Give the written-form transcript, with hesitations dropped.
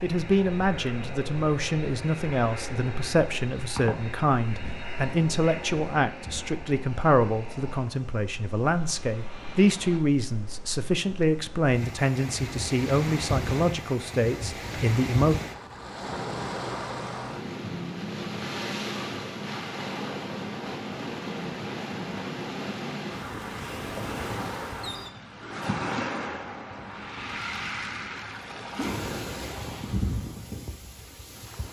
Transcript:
It has been imagined that emotion is nothing else than a perception of a certain kind, an intellectual act strictly comparable to the contemplation of a landscape. These two reasons sufficiently explain the tendency to see only psychological states in the emotion.